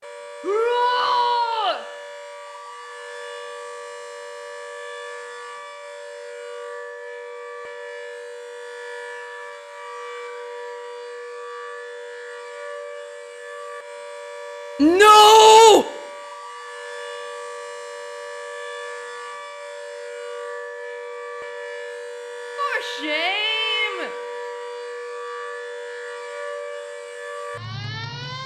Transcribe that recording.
No! For shame!